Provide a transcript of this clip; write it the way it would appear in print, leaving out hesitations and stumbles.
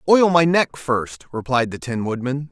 "Oil my neck first," replied the Tin Woodman.